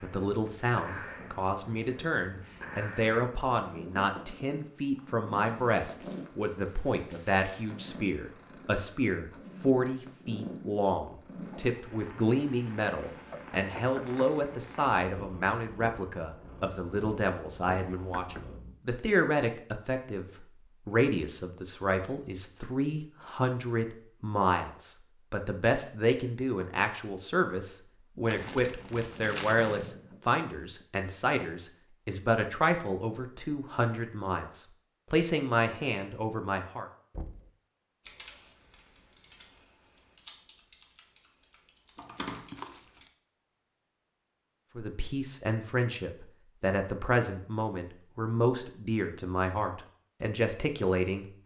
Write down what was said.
but the little sound caused me to turn, and there upon me, not 10 feet from my breast, was the point of that huge spear, a spear 40 feet long, tipped with gleaming metal, and held low at the side of a mounted replica of the little devils I had been watching. The theoretic effective radius of this rifle is 300 miles, but the best they can do in actual service, when equipped with their wireless finders and sighters, is but a trifle over 200 miles. Placing my hand over my heart, for the peace and friendship that at the present moment were most dear to my heart, and gesticulating